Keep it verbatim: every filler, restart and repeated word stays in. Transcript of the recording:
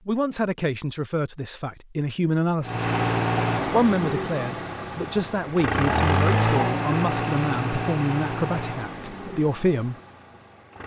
We once had occasion to refer to this fact in a human analysis class. One member declared that just that week he had seen a very tall, unmuscular man performing an acrobatic act at the Orpheum.